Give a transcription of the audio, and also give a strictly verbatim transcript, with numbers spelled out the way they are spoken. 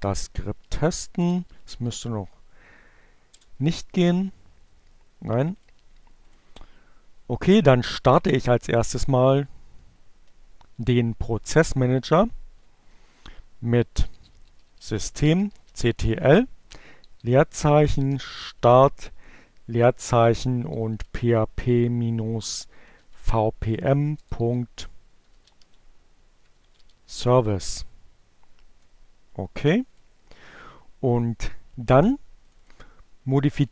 das Skript testen. Es müsste noch nicht gehen. Nein. Okay, dann starte ich als erstes mal den Prozessmanager mit systemctl, Leerzeichen, Start, Leerzeichen und php-vpm.service. Okay. Und dann modifizieren